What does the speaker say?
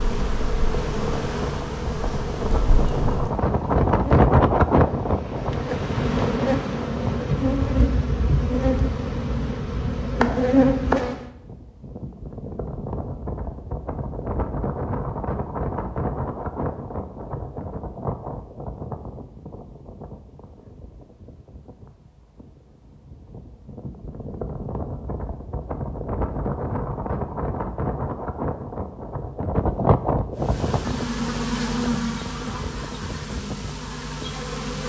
(no speech)